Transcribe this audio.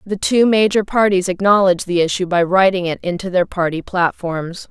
The two major parties acknowledge the issue by writing it into their party platforms.